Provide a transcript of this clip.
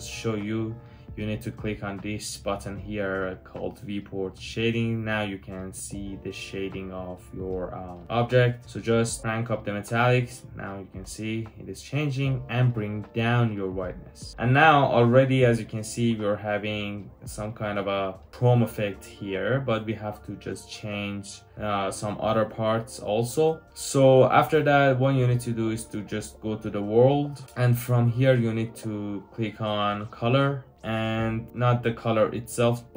show you need to click on this button here called viewport shading. Now you can see the shading of your object. So just crank up the metallics. Now you can see it is changing, and bring down your whiteness. And now already, as you can see, we're having some kind of a chrome effect here, but we have to just change some other parts also. So after that, what you need to do is to just go to the world, and from here you need to click on color, and not the color itself,